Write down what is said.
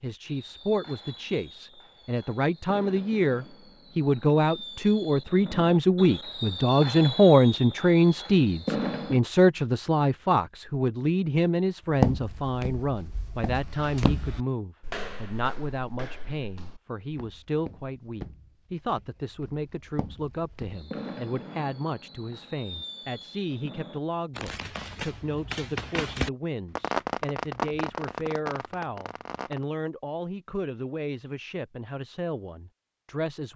His chief sport was the chase, and at the right time of the year, he would go out 2 or 3 times a week with dogs and horns and trained steeds in search of the sly fox who would lead him and his friends a fine run. By that time he could move, but not without much pain, for he was still quite weak. He thought that this would make the troops look up to him, and would add much to his fame. At sea he kept a logbook, took notes of the course of the winds, and if the days were fair or foul, and learned all he could of the ways of a ship and how to sail one, dress as